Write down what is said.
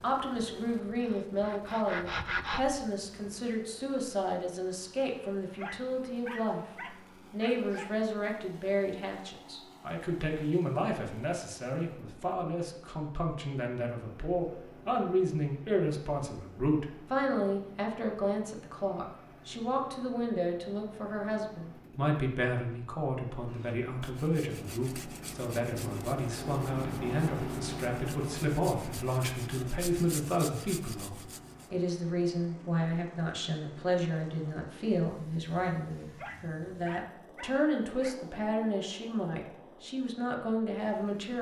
Optimists grew green with melancholy. Pessimists considered suicide as an escape from the futility of life. Neighbors resurrected buried hatchets. I could take a human life if necessary, with far less compunction than that of a poor, unreasoning, irresponsible brute. Finally, after a glance at the clock, she walked to the window to look for her husband. Might be better to be caught upon the very outer verge of the roof, so that if my body swung out at the end of the strap, it would slip off and launch into the pavement 1,000 feet below. It is the reason why I have not shown the pleasure I did not feel in his riding with her, that, turn and twist the pattern as she might, she was not going to have a material